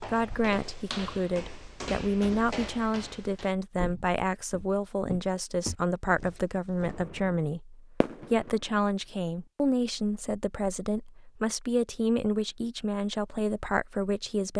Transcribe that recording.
God grant, he concluded, that we may not be challenged to defend them by acts of willful injustice on the part of the government of Germany. Yet the challenge came. "The whole nation," said the president, "must be a team in which each man shall play the part for which he has been